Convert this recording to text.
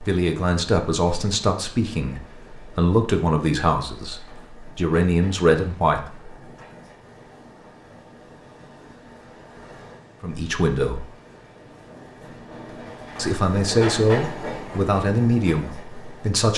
Villiers glanced up as Austin stopped speaking and looked at one of these houses, geraniums red and white. From each window. If I may say so, without any medium, in such